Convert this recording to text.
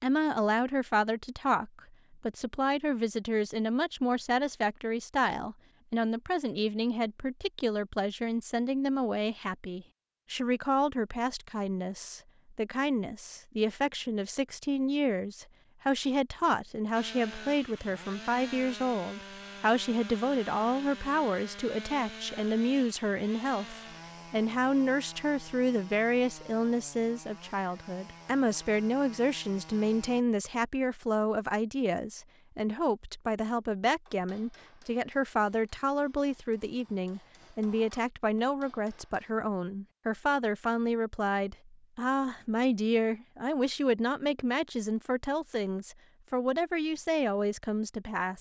Emma allowed her father to talk, but supplied her visitors in a much more satisfactory style, and on the present evening had particular pleasure in sending them away happy. She recalled her past kindness, the affection of 16 years, how she had taught and how she had played with her from 5 years old, how she had devoted all her powers to attach and amuse her in health, and how nursed her through the various illnesses of childhood. Emma spared no exertions to maintain this happier flow of ideas, and hoped, by the help of backgammon, to get her father tolerably through the evening, and be attacked by no regrets but her own. Her father fondly replied, "Ah, my dear, I wish you would not make matches and foretell things, for whatever you say always comes to pass."